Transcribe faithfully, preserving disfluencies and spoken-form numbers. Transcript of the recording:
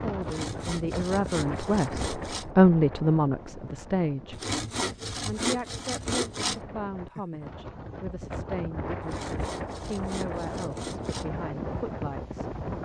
in the irreverent West, only to the monarchs of the stage. And he accepted the profound homage with a sustained dignity seen nowhere else but behind the footlights.